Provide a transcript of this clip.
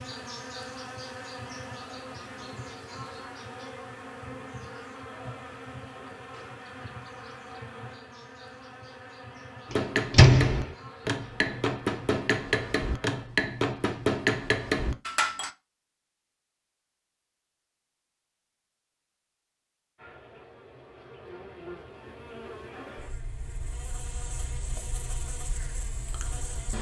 (no speech)